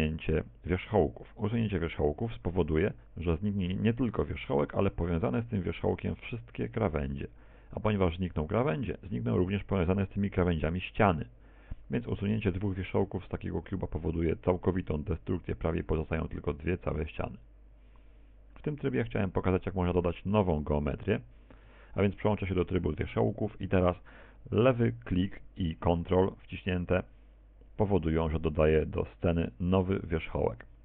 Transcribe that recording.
usunięcie wierzchołków. Usunięcie wierzchołków spowoduje, że zniknie nie tylko wierzchołek, ale powiązane z tym wierzchołkiem wszystkie krawędzie. A ponieważ znikną krawędzie, znikną również powiązane z tymi krawędziami ściany. Więc usunięcie dwóch wierzchołków z takiego kuba powoduje całkowitą destrukcję, prawie pozostają tylko dwie całe ściany. W tym trybie chciałem pokazać, jak można dodać nową geometrię, a więc przełączę się do trybu wierzchołków i teraz lewy klik i Ctrl wciśnięte powodują, że dodaję do sceny nowy wierzchołek.